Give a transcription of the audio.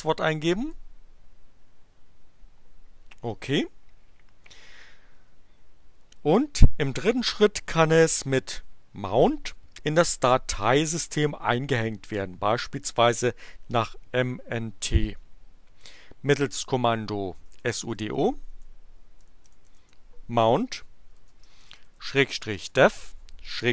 Passwort eingeben. Okay. Und im dritten Schritt kann es mit Mount in das Dateisystem eingehängt werden, beispielsweise nach MNT. Mittels Kommando sudo mount /dev